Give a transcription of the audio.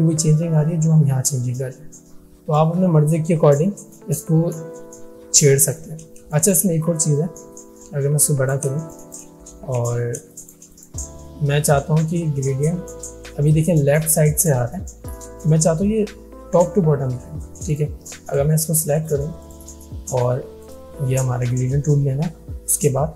कोई चेंजिंग आ रही है जो हम यहाँ चेंजिंग कर रहे हैं, तो आप अपने मर्जी के अकॉर्डिंग इसको छेड़ सकते हैं। अच्छा, इसमें एक और चीज़ है, अगर मैं इसको बड़ा करूँ और मैं चाहता हूँ कि ग्रेडियंट अभी देखें लेफ़्ट साइड से आ रहा है, तो मैं चाहता हूँ ये टॉप टू बॉटम है, ठीक है। अगर मैं इसको सिलेक्ट करूँ और ये हमारा ग्रेडियंट टूल लेना है, उसके बाद